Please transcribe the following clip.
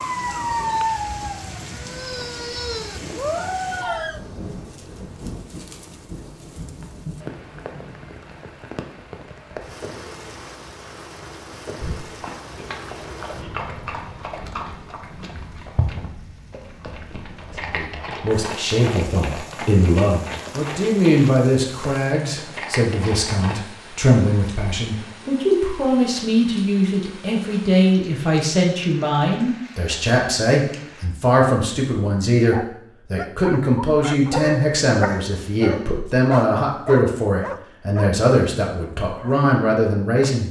Most shameful thought, in love. What do you mean by this, Craggs? Said the Viscount, trembling with passion. Would you promise me to use it every day if I sent you mine? There's chaps, eh? And far from stupid ones either. That couldn't compose you 10 hexameters if ye had put them on a hot griddle for it. And there's others that would talk rhyme rather than raisin.